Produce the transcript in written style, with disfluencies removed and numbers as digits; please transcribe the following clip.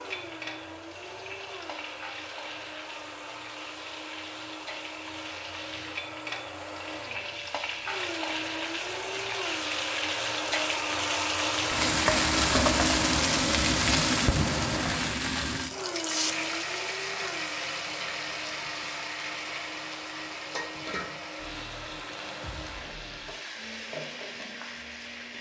(no speech)